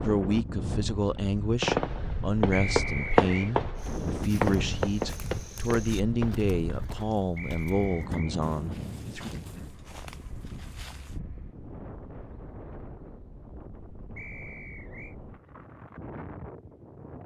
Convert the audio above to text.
After a week of physical anguish, unrest and pain, and feverish heat, toward the ending day, a calm and lull comes on.